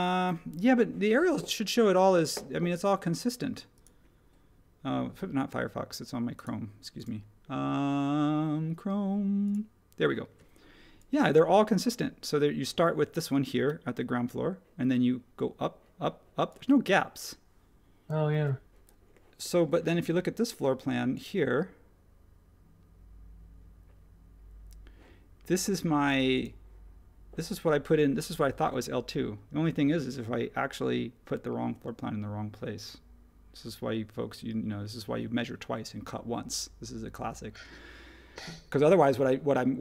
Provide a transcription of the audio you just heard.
Yeah, but the aerial should show it all as, I mean, it's all consistent. Not Firefox, it's on my Chrome, excuse me. Chrome, there we go. Yeah, they're all consistent. So that you start with this one here at the ground floor, and then you go up, up, up. There's no gaps. Oh, yeah. So, but then if you look at this floor plan here, this is what I put in, this is what I thought was L2. The only thing is if I actually put the wrong floor plan in the wrong place. This is why you folks, you know, this is why you measure twice and cut once. This is a classic. Because otherwise what I'm